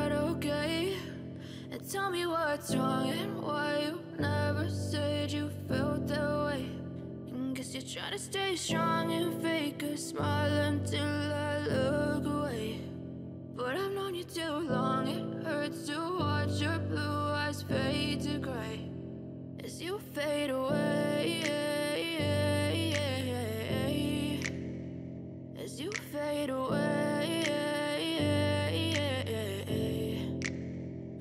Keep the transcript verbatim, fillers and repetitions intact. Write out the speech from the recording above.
Okay, and tell me what's wrong and why you never said you felt that way. And guess you're trying to stay strong and fake a smile until I look away. But I've known you too long, it hurts to watch your blue eyes fade to gray as you fade away, as you fade away.